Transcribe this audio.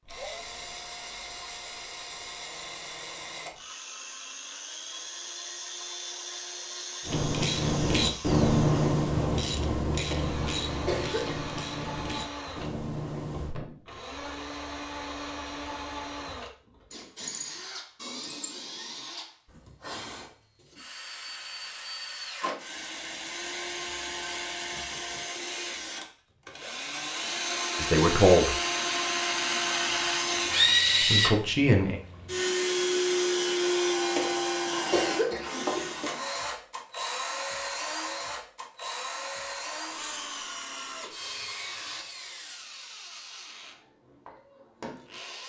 They were called. One called G&A.